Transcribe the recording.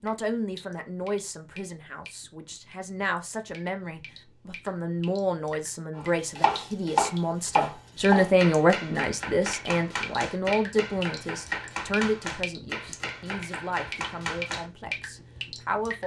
not only from that noisome prison house, which has now such a memory, but from the more noisome embrace of that hideous monster. Sir Nathaniel recognized this, and, like an old diplomatist, turned it to present use. Needs of life become more complex. Powerful